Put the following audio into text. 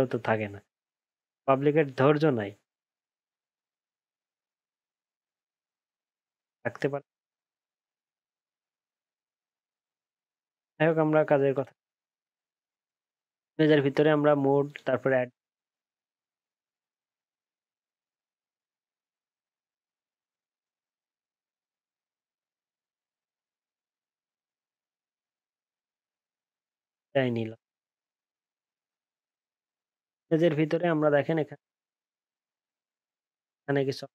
তো থাকে না। পাবলিকের ধৈর্য নাই। থাকতে পারে। যাই হোক আমরা কাজের কথা ইমেজের ভিতরে আমরা মোড তারপরে অ্যাড নিলাম। ইমেজের ভিতরে আমরা দেখেন এখানে কিছু